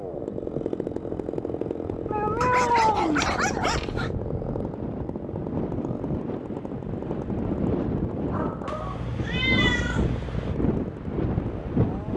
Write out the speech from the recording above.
(no speech)